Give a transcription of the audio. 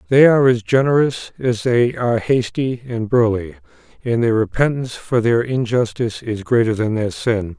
They are as generous as they are hasty and burly, and their repentance for their injustice is greater than their sin.